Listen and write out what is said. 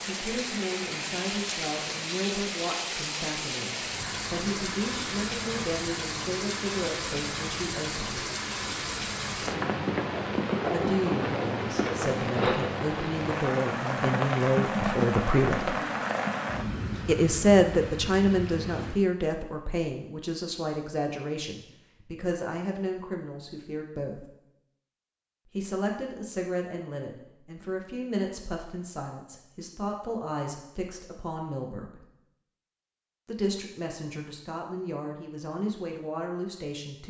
He cured him inside his cell and murdered Watson's faculties. Then he produced one of the abandoned silver cigarette case, which he opened. "Adieu, Holmes," said the Medico, opening the door and bending low before the Prelate. It is said that the Chinaman does not fear death or pain, which is a slight exaggeration, because I have known criminals who feared both. He selected a cigarette and lit it, and for a few minutes puffed in silence, his thoughtful eyes fixed upon Milburgh. The District Messenger to Scotland Yard, he was on his way to Waterloo Station